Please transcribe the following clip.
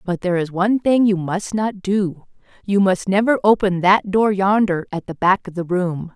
But there is one thing you must not do. You must never open that door yonder at the back of the room.